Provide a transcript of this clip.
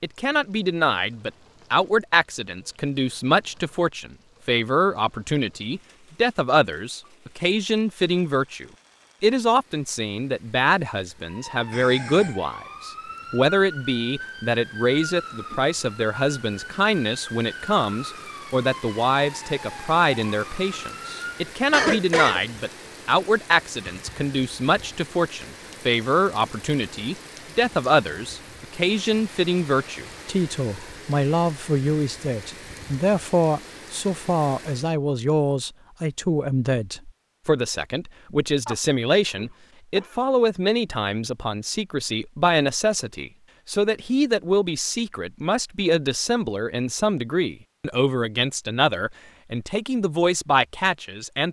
It cannot be denied, but outward accidents conduce much to fortune, favor, opportunity, death of others, occasion fitting virtue. It is often seen that bad husbands have very good wives, whether it be that it raiseth the price of their husband's kindness when it comes, or that the wives take a pride in their patience. It cannot be denied, but outward accidents conduce much to fortune, favor, opportunity, death of others, occasion fitting virtue. Tito, my love for you is dead, and therefore, so far as I was yours, I too am dead. For the second, which is dissimulation, it followeth many times upon secrecy by a necessity, so that he that will be secret must be a dissembler in some degree, over against another, and taking the voice by catches and